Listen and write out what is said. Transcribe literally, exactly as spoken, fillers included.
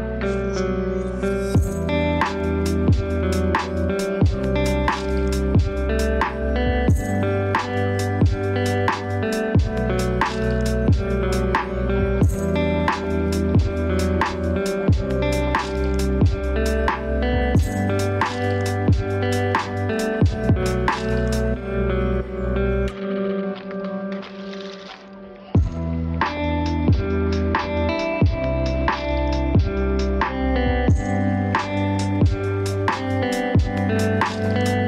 (no speech)